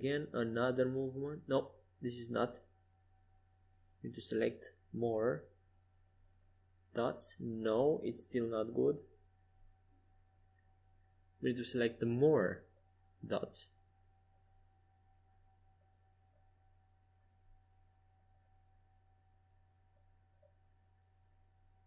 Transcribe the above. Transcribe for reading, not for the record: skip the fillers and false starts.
Again, another movement. No, this is not. You need to select more dots. No, it's still not good. We need to select more dots.